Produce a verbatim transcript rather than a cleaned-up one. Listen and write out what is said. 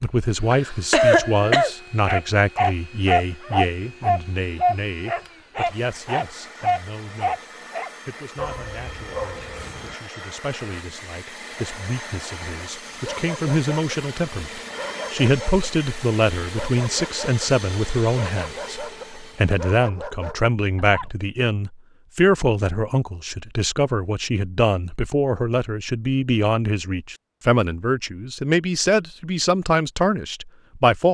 But with his wife, his speech was not exactly yea, yea, and nay, nay, but yes, yes, and no, no. It was not unnatural, which you should especially dislike, this weakness of his, which came from his emotional temperament. She had posted the letter between six and seven with her own hands, and had then come trembling back to the inn, fearful that her uncle should discover what she had done before her letter should be beyond his reach. Feminine virtues, it may be said to be sometimes tarnished by fault.